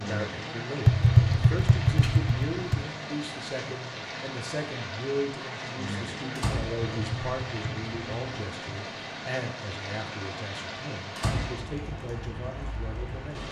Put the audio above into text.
Now, first it just didn't really introduce the second, and the second really introduced the student fellow whose part was really all gesture, and as we afterwards ascertained, was taking pledge of honor rather than anything.